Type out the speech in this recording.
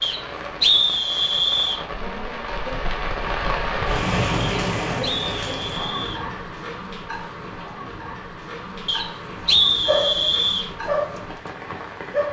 (no speech)